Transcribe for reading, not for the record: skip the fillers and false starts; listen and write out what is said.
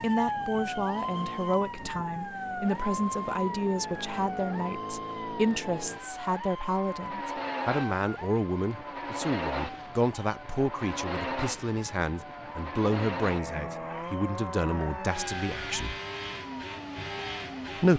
In that bourgeois and heroic time, in the presence of ideas which had their knights, interests had their paladins. Had a man or a woman, it's all one, gone to that poor creature with a pistol in his hand and blown her brains out, he wouldn't have done a more dastardly action. Note